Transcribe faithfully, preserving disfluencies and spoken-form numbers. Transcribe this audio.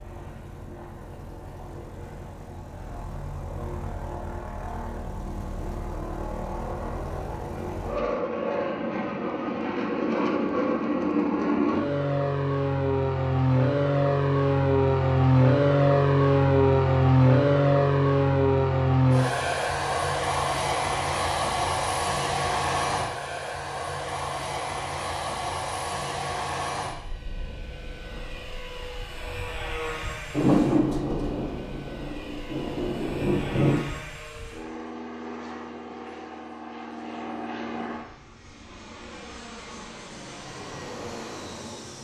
(no speech)